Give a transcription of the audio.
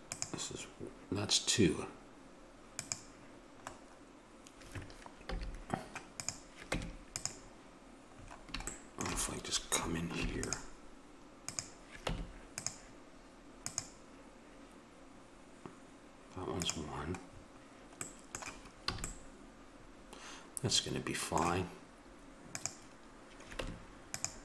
That's 2. If I just come in here. That one's 1. That's going to be fine.